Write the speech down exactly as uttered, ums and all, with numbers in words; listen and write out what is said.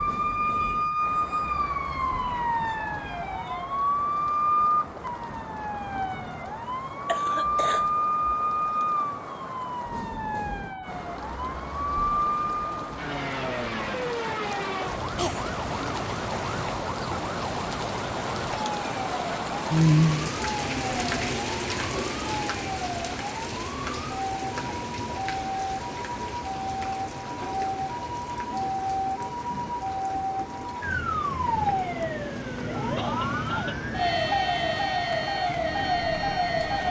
(no speech)